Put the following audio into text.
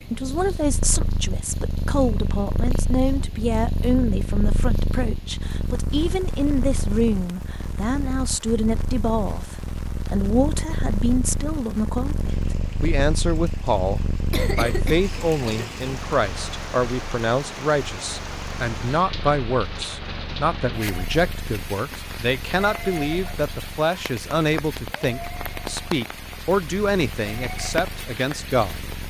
It was one of those sumptuous but cold apartments known to Pierre only from the front approach, but even in this room there now stood an empty bath, and water had been spilled on the carpet. We answer with Paul, by faith only in Christ are we pronounced righteous, and not by works. Not that we reject good works. They cannot believe that the flesh is unable to think, speak, or do anything except against God.